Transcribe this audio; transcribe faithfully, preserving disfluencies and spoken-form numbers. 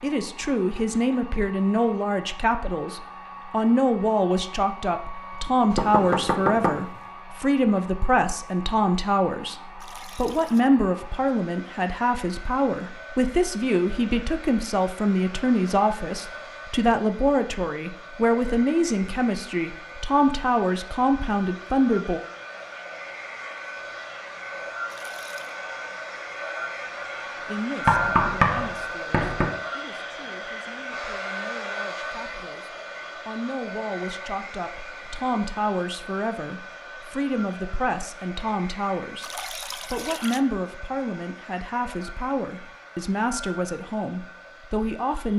It is true, his name appeared in no large capitals. On no wall was chalked up, Tom Towers forever, freedom of the press and Tom Towers. But what member of Parliament had half his power? With this view, he betook himself from the attorney's office to that laboratory where, with amazing chemistry, Tom Towers compounded thunderbolt. In this, on no wall was chalked up, Tom Towers forever, freedom of the press and Tom Towers. But what member of Parliament had half his power? His master was at home, though he often